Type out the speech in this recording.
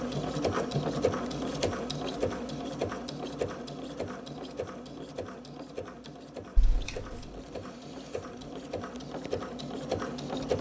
(no speech)